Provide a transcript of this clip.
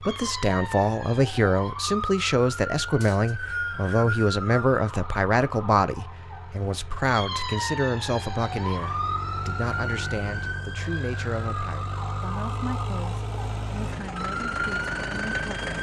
But this downfall of a hero simply shows that Esquemeling, although he was a member of the piratical body, and was proud to consider himself a buccaneer, did not understand the true nature of a pirate. From off my clothes,